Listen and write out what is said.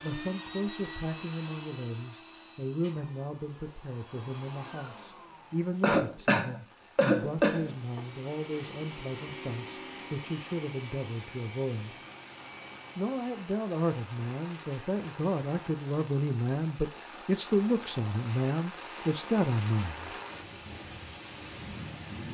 For some closer packing among the ladies, a room had now been prepared for him in the house. Even this excited, and brought to his mind all those unpleasant thoughts which he should have endeavoured to avoid. "No, I doubt ar't it, ma'am; for, thank God, I could love any man; but it's the looks on it, ma'am; it's that I mind."